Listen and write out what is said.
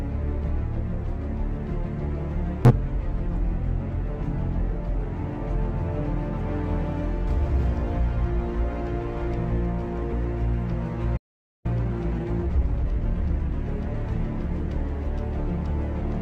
(no speech)